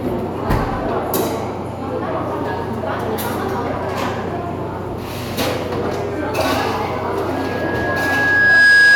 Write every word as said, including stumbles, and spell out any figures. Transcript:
(no speech)